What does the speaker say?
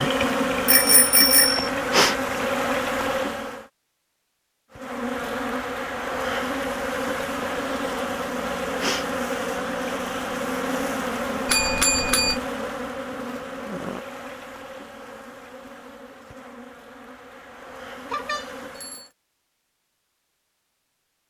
(no speech)